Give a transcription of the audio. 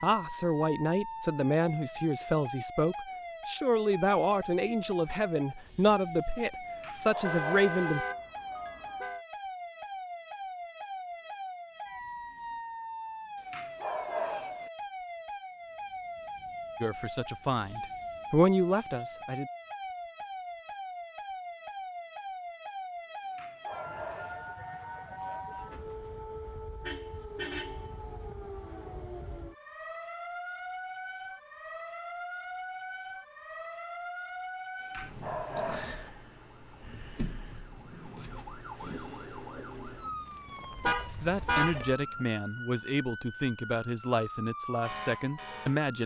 "Ah, Sir White Knight," said the man, whose tears fell as he spoke, "surely thou art an angel of heaven, not of the pit, such as have ravened and for such a find. For when you left us, I did. That energetic man was able to think about his life in its last seconds. Imagine